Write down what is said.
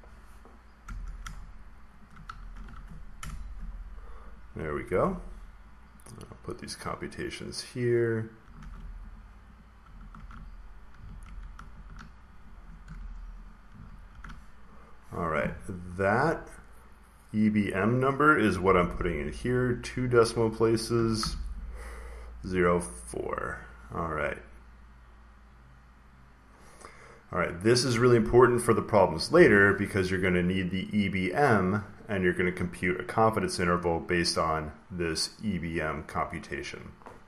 There we go. I'll put these computations here. All right, that EBM number is what I'm putting in here, 2 decimal places, 04. All right. All right, this is really important for the problems later because you're going to need the EBM and you're going to compute a confidence interval based on this EBM computation.